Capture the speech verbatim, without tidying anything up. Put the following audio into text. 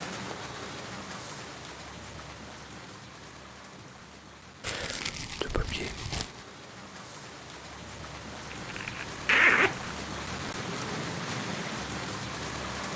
de papier.